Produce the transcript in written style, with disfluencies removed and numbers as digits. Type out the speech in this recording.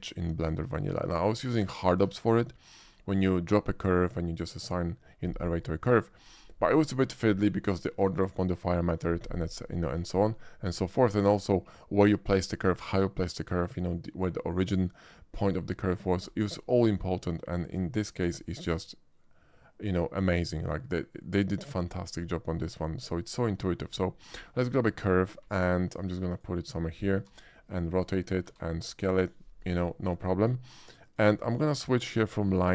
in Blender Vanilla. Now I was using HardOps for it, when you drop a curve and you just assign an array to a curve, but it was a bit fiddly because the order of modifier mattered, and it's, you know, and so on and so forth, and also where you place the curve, how you place the curve, you know, where the origin point of the curve was. It was all important, and in this case it's just, you know, amazing. Like they did a fantastic job on this one, so it's so intuitive. So let's grab a curve, and I'm just gonna put it somewhere here and rotate it and scale it, you know, no problem. And I'm gonna switch here from line